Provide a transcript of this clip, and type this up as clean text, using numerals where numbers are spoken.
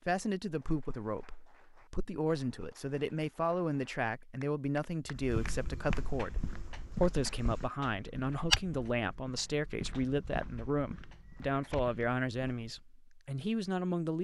Fasten it to the poop with a rope. Put the oars into it so that it may follow in the track, and there will be nothing to do except to cut the cord. Porthos came up behind, and unhooking the lamp on the staircase relit that in the room. Downfall of your honor's enemies. And he was not among the